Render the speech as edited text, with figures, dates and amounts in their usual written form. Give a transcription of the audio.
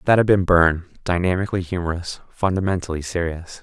That had been Burn, dynamically humorous, fundamentally serious.